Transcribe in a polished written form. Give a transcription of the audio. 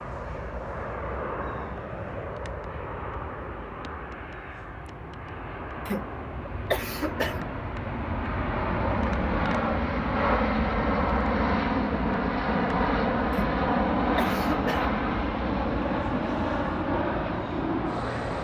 (no speech)